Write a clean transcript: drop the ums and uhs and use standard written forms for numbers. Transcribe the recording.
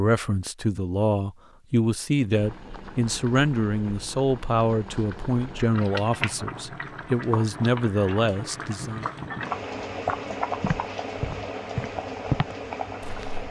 reference to the law, you will see that in surrendering the sole power to appoint general officers, it was nevertheless designed.